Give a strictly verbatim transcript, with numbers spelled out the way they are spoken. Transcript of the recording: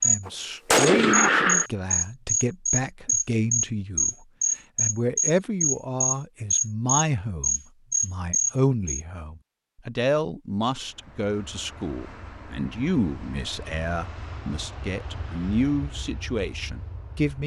I am strangely glad to get back again to you, and wherever you are is my home, my only home. Adele must go to school, and you, Miss Eyre, must get a new situation. Give me